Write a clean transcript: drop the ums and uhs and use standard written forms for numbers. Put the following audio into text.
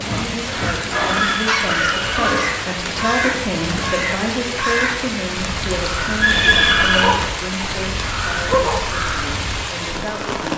honestly from the heart, and to tell the king that by his prayers to him he had obtained the utmost gracious power of certainty, and without